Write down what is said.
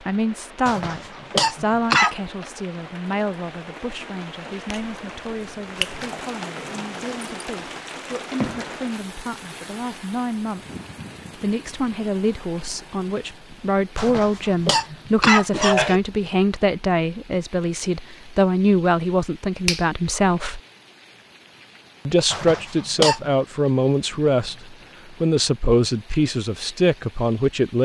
I mean Starlight. Starlight the cattle stealer, the mail robber, the bushranger, whose name was notorious over the 3 colonies in New Zealand to boot, your intimate friend and partner for the last 9 months. The next one had a lead horse, on which rode poor old Jim, looking as if he was going to be hanged that day, as Billy said, though I knew well he wasn't thinking about himself. It just stretched itself out for a moment's rest, when the supposed pieces of stick upon which it lay